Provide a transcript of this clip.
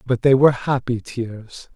but they were happy tears.